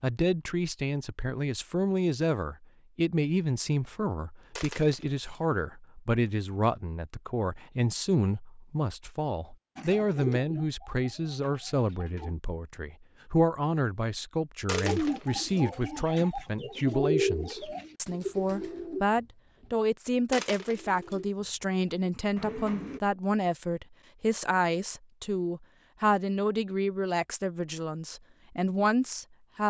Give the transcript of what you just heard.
A dead tree stands apparently as firmly as ever. It may even seem firmer because it is harder, but it is rotten at the core and soon must fall. They are the men whose praises are celebrated in poetry, who are honored by sculpture and received with triumphant jubilations. But though it seemed that every faculty was strained and intent upon that one effort, his eyes, too, had in no degree relaxed their vigilance, and once